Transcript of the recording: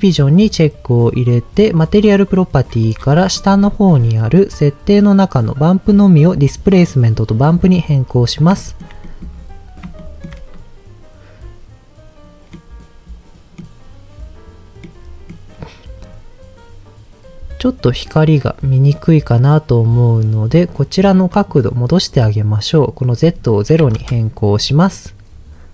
ビジョンにチェックを入れて、マテリアルプロパティから下の方にある設定の中のバンプのみをディスプレイスメントとバンプに変更します。ちょっと光が見にくいかなと思うので、こちらの角度戻してあげましょう。この Z を0に変更します。